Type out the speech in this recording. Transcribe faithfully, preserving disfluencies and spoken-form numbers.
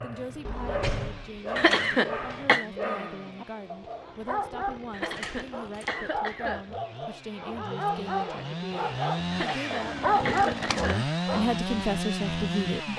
Then Josie Pye followed Jamie and opened her left leg around the garden, without stopping once or putting her right foot to the ground, which Jane Andrews gave her time to do. She gave up and had to confess herself defeated.